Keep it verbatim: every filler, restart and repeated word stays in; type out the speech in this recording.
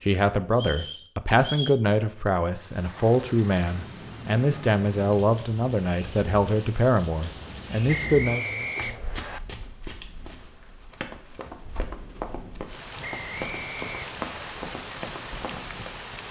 She hath a brother, a passing good knight of prowess, and a full true man. And this damosel loved another knight that held her to paramour. And this good knight...